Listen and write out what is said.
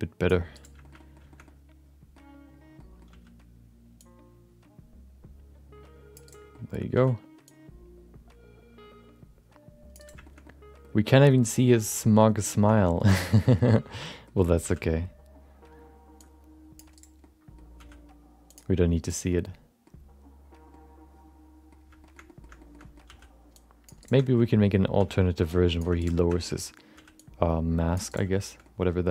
bit better. There you go. We can't even see his smug smile. Well, that's okay. We don't need to see it. Maybe we can make an alternative version where he lowers his mask, I guess. Whatever that